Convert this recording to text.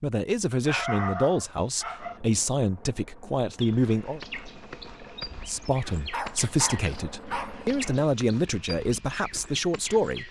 But there is a physician in the doll's house, a scientific, quietly moving Spartan, sophisticated. Nearest analogy in literature is perhaps the short story,